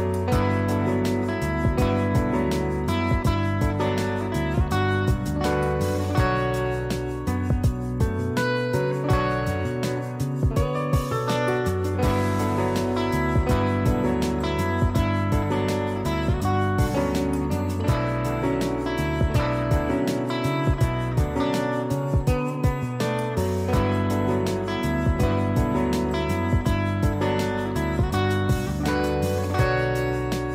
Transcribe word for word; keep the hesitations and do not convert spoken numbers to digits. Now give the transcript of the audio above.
(no speech)